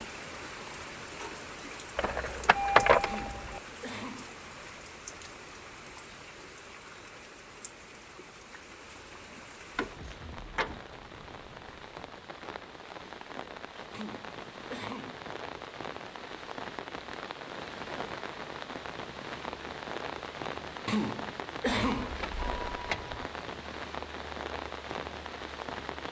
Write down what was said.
(no speech)